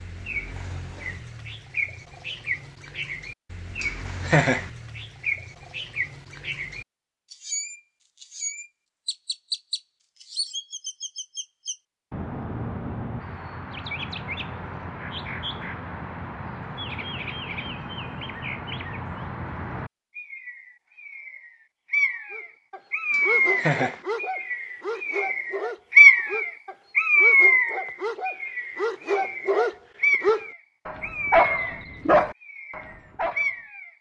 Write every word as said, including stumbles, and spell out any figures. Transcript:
(no speech)